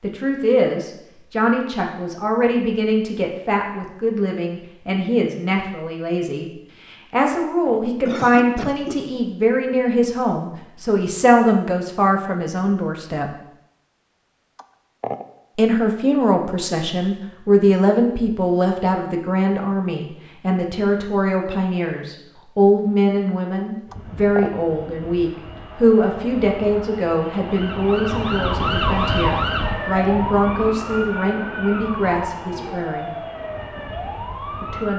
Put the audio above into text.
The truth is, Johnny Chuck was already beginning to get fat with good living, and he is naturally lazy. As a rule he can find plenty to eat very near his home, so he seldom goes far from his own doorstep. In her funeral procession were the 11 people left out of the Grand Army and the Territorial Pioneers, old men and women, very old and weak, who a few decades ago had been boys and girls of the frontier, riding broncos through the rank, windy grass of this prairie.